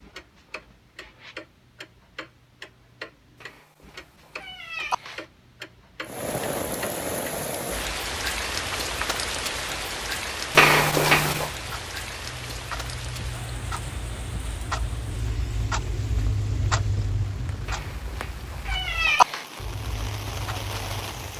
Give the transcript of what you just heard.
(no speech)